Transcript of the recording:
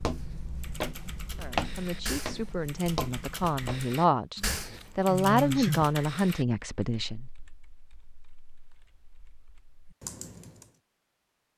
From the chief superintendent of the khan where he lodged, that Aladdin had gone on a hunting expedition.